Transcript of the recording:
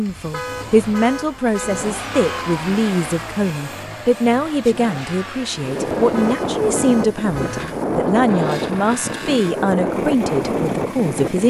painful, his mental processes thick with lees of Kona. But now he began to appreciate what naturally seemed apparent, that Lanyard must be unacquainted with the cause of his